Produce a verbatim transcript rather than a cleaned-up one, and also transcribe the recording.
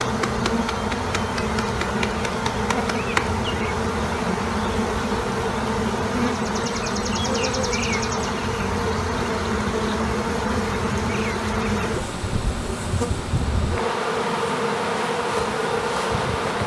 (no speech)